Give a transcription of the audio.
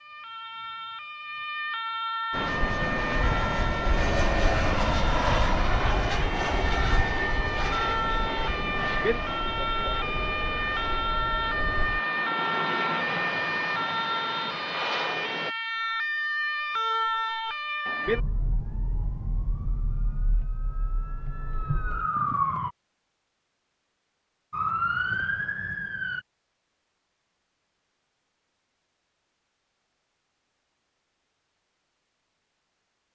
(no speech)